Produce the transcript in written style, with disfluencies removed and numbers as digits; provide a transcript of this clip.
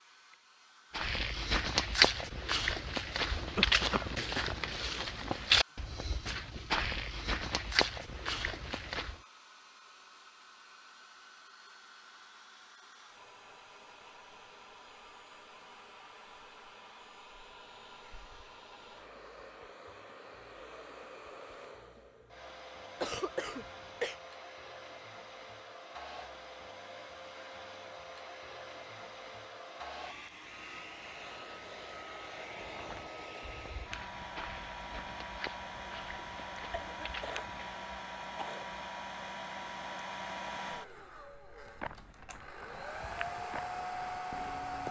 (no speech)